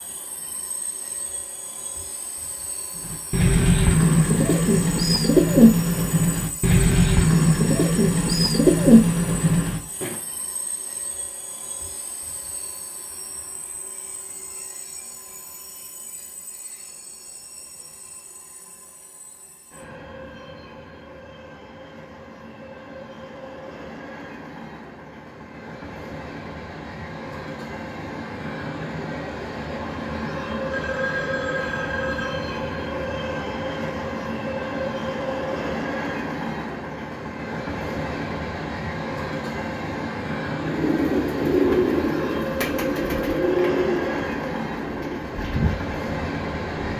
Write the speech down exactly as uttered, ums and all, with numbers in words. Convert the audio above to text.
(no speech)